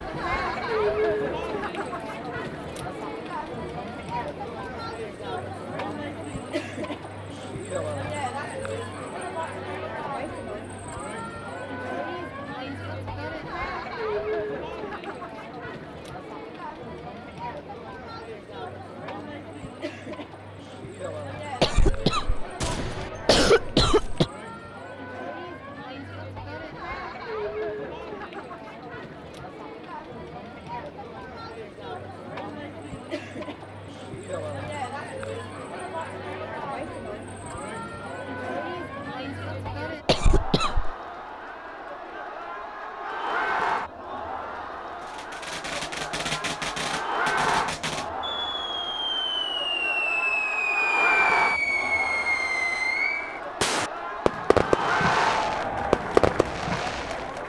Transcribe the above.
(no speech)